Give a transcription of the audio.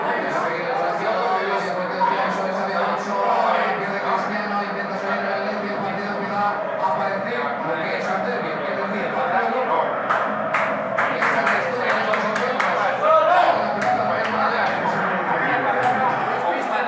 (no speech)